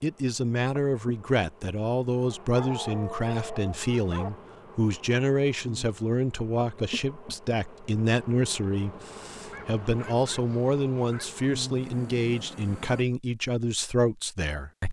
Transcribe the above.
It is a matter of regret that all those brothers in craft and feeling, whose generations have learned to walk a ship's deck in that nursery, have been also more than once fiercely engaged in cutting each other's throats there.